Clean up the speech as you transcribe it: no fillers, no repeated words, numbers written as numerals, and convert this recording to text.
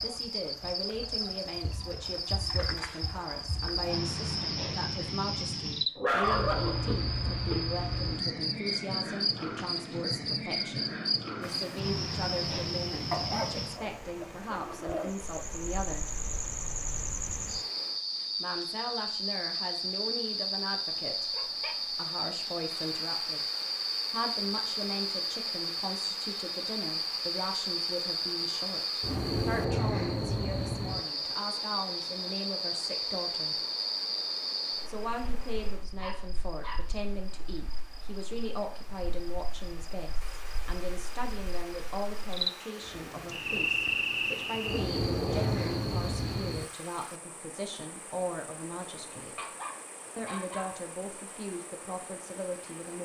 This he did by relating the events which he had just witnessed in Paris, and by insisting that His Majesty, Louis XVIII, had been welcomed with enthusiasm and transports of affection. They surveyed each other for a moment, each expecting perhaps an insult from the other. Mademoiselle Lacheneur has no need of an advocate, a harsh voice interrupted. Had the much-lamented chicken constituted the dinner, the rations would have been short. Bertrand was here this morning to ask alms in the name of her sick daughter. So while he played with his knife and fork, pretending to eat, he was really occupied in watching his guests, and in studying them with all the penetration of a priest, which, by the way, is generally far superior to that of a physician or of a magistrate. The mother and the daughter both refused the proffered civility with a